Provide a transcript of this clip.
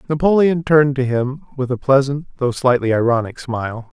Napoleon turned to him with a pleasant, though slightly ironic smile.